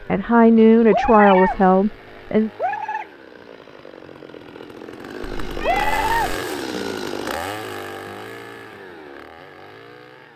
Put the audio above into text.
At high noon, a trial was held, and